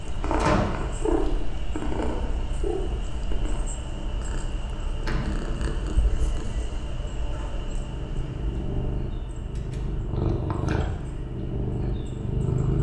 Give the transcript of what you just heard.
(no speech)